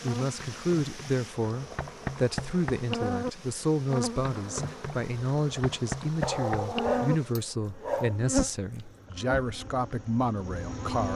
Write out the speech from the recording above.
We must conclude, therefore, that through the intellect the soul knows bodies by a knowledge which is immaterial, universal, and necessary. Gyroscopic monorail car